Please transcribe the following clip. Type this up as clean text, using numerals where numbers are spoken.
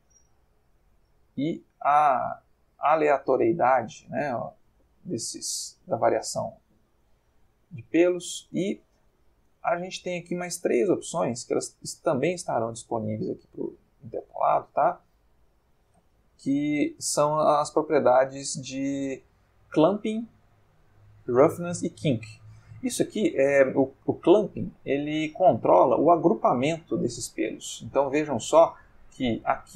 E a aleatoriedade, né, da variação de pelos. E a gente tem aqui mais 3 opções, que elas também estarão disponíveis aqui para o interpolado, tá? Que são as propriedades de clumping, roughness e kink. Isso aqui, o clumping, ele controla o agrupamento desses pelos. Então vejam só que aqui